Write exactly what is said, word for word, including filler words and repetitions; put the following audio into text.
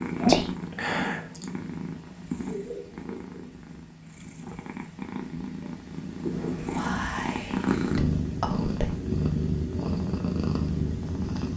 Wide open.